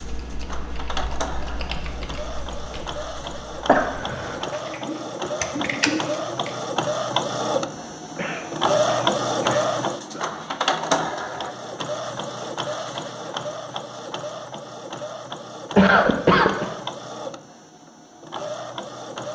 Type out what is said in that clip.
(no speech)